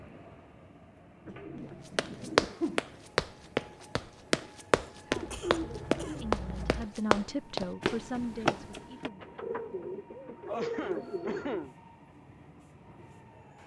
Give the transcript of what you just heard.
Had been on tiptoe for some days with